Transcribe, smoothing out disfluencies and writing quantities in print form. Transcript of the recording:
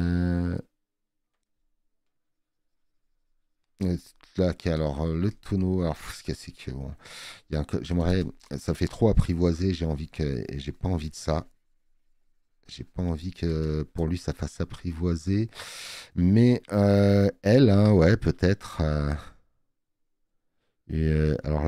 Alors le tonneau, alors ce qu'il y a, c'est que bon, j'aimerais, ça fait trop apprivoisé, j'ai pas envie de ça. J'ai pas envie que pour lui ça fasse apprivoiser, mais elle, hein, ouais, peut-être. Alors